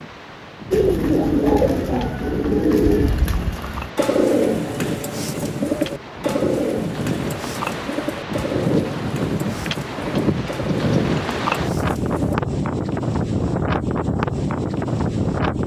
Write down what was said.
(no speech)